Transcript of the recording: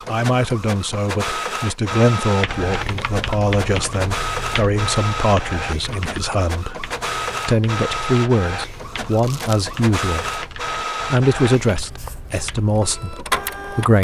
I might have done so, but Mr. Glenthorpe walked into the parlour just then, carrying some partridges in his hand, containing but 3 words, one as usual, and it was addressed Esther Mawson, the Grey.